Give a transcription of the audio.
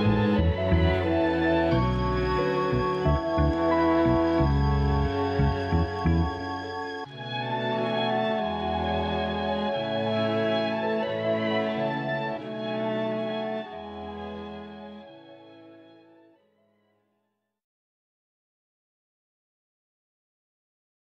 (no speech)